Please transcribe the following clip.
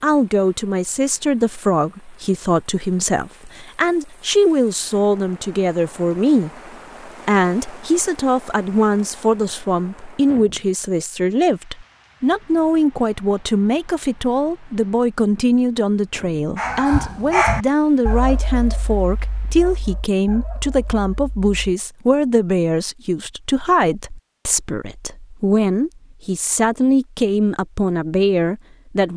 "I'll go to my sister the frog," he thought to himself, "and she will sew them together for me." And he set off at once for the swamp in which his sister lived. Not knowing quite what to make of it all, the boy continued on the trail and went down the right-hand fork till he came to the clump of bushes where the bears used to hide. Desperate, when he suddenly came upon a bear that